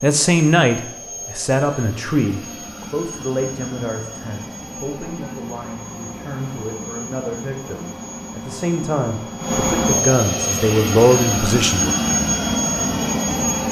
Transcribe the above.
That same night, I sat up in a tree close to the Lake Jem'Hadar's tent, hoping that the lion would return to it for another victim. At the same time, I clicked the guns as they were lowered into position with me.